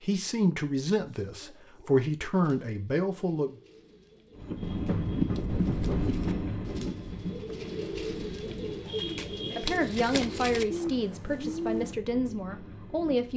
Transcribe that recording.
He seemed to resent this, for he turned a baleful look. A pair of young and fiery steeds purchased by Mr. Dinsmore only a few